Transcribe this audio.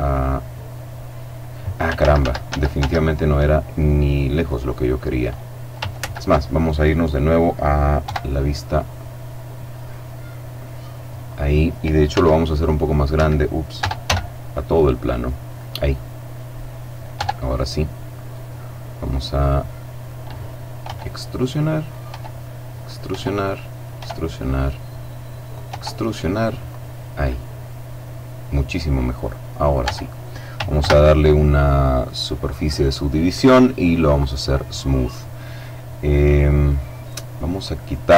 caramba, definitivamente no era ni lejos lo que yo quería. Es más, vamos a irnos de nuevo a la vista ahí, y de hecho lo vamos a hacer un poco más grande, a todo el plano, ahí. Ahora sí, vamos a extrusionar, extrusionar, extrusionar, extrusionar, ahí, muchísimo mejor. Ahora sí, vamos a darle una superficie de subdivisión y lo vamos a hacer smooth. Vamos a quitar